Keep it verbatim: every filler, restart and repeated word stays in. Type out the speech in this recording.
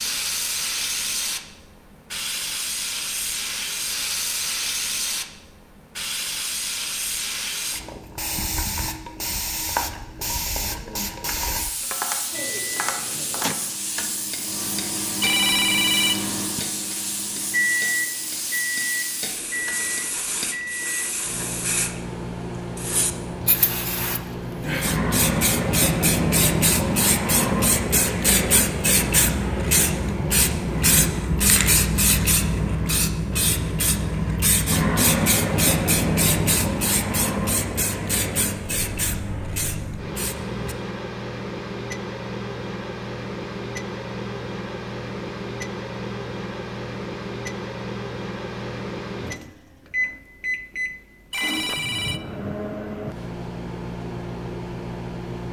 (no speech)